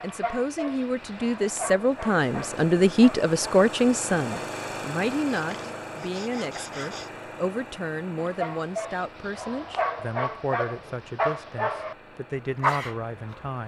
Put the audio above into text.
And supposing he were to do this several times under the heat of a scorching sun, might he not, being an expert, overturn more than one stout personage? Them reported at such a distance that they did not arrive in time.